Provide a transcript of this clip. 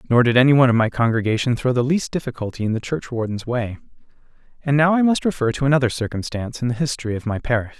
nor did anyone of my congregation throw the least difficulty in the churchwarden's way. And now I must refer to another circumstance in the history of my parish.